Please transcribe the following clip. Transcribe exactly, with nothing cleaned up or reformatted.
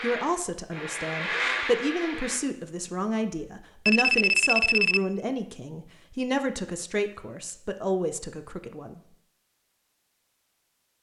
You are also to understand that even in pursuit of this wrong idea, enough in itself to have ruined any king, he never took a straight course, but always took a crooked one.